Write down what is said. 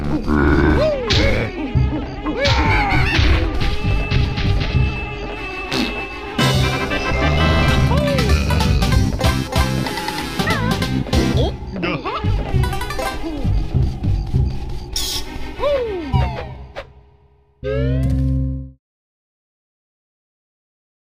(no speech)